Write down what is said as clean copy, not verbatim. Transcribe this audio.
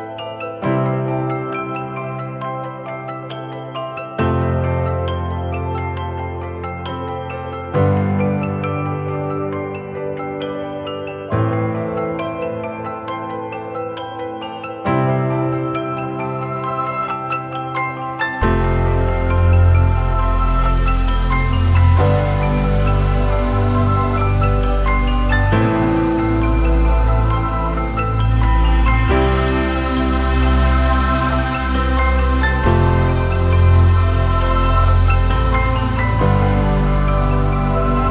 (no speech)